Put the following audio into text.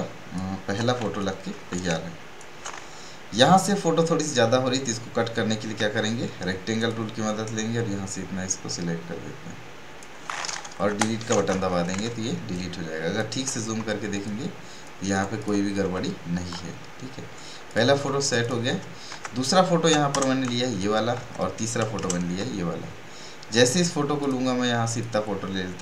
पहला फ़ोटो लग के तैयार है। यहाँ से फ़ोटो थोड़ी सी ज़्यादा हो रही थी, इसको कट करने के लिए क्या करेंगे, रेक्टेंगल टूल की मदद लेंगे और यहाँ से इतना इसको सिलेक्ट कर देते हैं और डिलीट का बटन दबा देंगे तो ये डिलीट हो जाएगा। अगर ठीक से जूम करके देखेंगे तो यहाँ पे कोई भी गड़बड़ी नहीं है। ठीक है, पहला फ़ोटो सेट हो गया। दूसरा फ़ोटो यहाँ पर मैंने लिया है ये वाला और तीसरा फ़ोटो मैंने लिया है ये वाला। जैसे इस फ़ोटो को लूँगा मैं यहाँ से इतना फ़ोटो ले लेता